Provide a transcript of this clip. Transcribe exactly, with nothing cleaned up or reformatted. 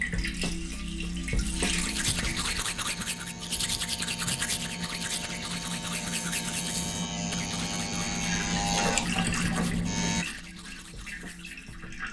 (no speech)